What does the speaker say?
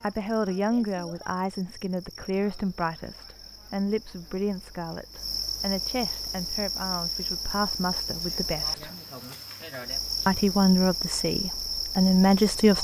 I beheld a young girl with eyes and skin of the clearest and brightest, and lips of brilliant scarlet, and a chest and pair of arms which would pass muster with the best. Mighty wonder of the sea, and the majesty of